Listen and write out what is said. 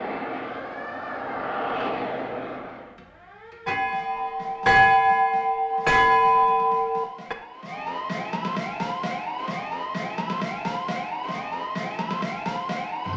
(no speech)